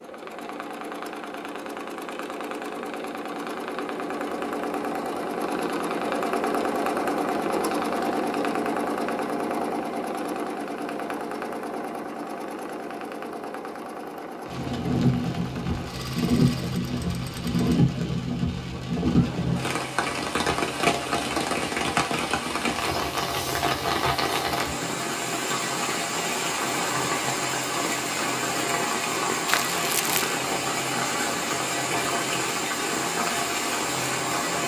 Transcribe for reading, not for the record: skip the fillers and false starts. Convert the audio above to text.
(no speech)